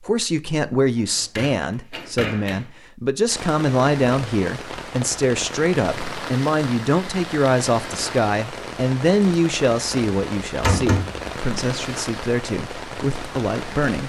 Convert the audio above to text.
"Of course you can't where you stand," said the man, "but just come and lie down here and stare straight up, and mind you don't take your eyes off the sky, and then you shall see what you shall see." The princess should sleep there too, with a light burning.